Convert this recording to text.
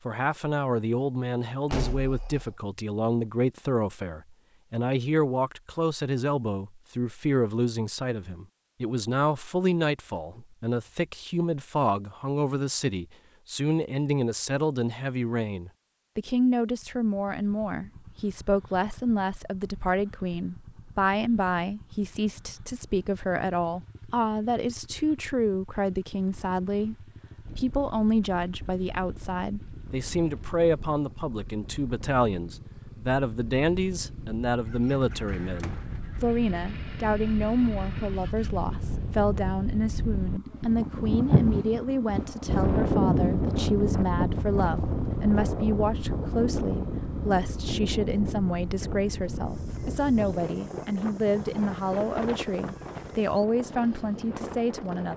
For half an hour the old man held his way with difficulty along the great thoroughfare, and I here walked close at his elbow through fear of losing sight of him. It was now fully nightfall, and a thick humid fog hung over the city, soon ending in a settled and heavy rain. The king noticed her more and more. He spoke less and less of the departed queen. By and by he ceased to speak of her at all. "Ah, that is too true," cried the king sadly. "People only judge by the outside." They seemed to prey upon the public in two battalions, that of the dandies and that of the military men. Florina, doubting no more her lover's loss, fell down in a swoon, and the queen immediately went to tell her father that she was mad for love, and must be watched closely, lest she should in some way disgrace herself. I saw nobody, and he lived in the hollow of a tree. They always found plenty to say to one another.